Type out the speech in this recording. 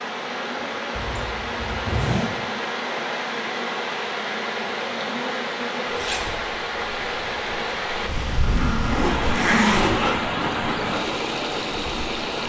(no speech)